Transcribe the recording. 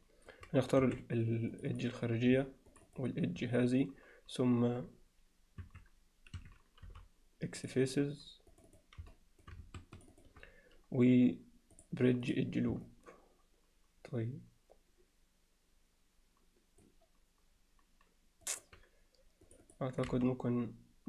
نختار الإدج الخارجية والإدج هذه، ثم X faces و bridge edge loop. طيب أعتقد ممكن